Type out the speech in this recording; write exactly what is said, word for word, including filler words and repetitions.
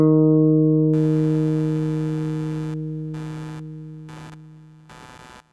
(no speech)